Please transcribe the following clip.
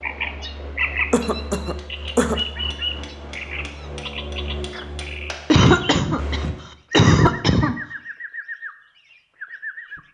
(no speech)